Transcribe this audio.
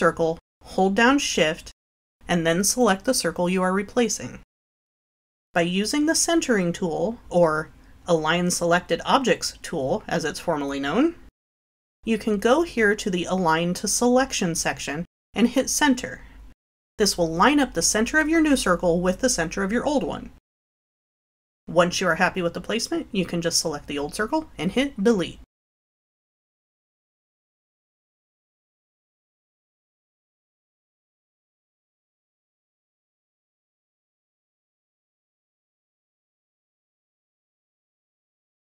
circle, hold down Shift, and then select the circle you are replacing. By using the centering tool, or Align Selected Objects tool as it's formally known, you can go here to the Align to Selection section and hit Center. This will line up the center of your new circle with the center of your old one. Once you are happy with the placement, you can just select the old circle and hit Delete.